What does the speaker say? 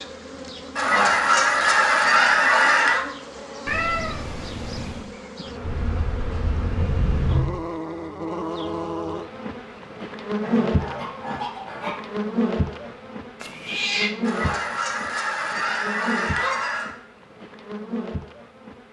(no speech)